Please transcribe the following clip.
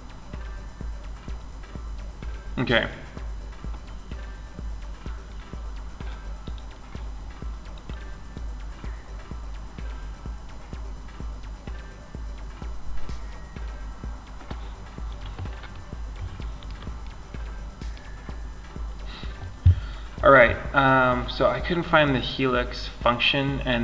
Okay. Alright, so I couldn't find the helix function, and